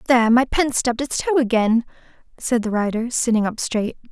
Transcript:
"There, my pen stubbed its toe again," said the rider, sitting up straight.